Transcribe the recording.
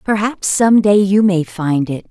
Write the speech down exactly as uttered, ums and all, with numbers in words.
Perhaps someday you may find it.